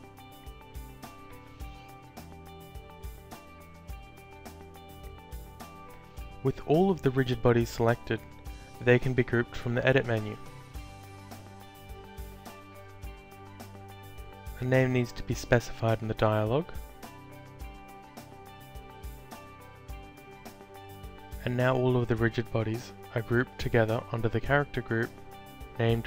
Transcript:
With all of the rigid bodies selected, they can be grouped from the Edit menu. A name needs to be specified in the dialog. And now all of the rigid bodies are grouped together under the character group named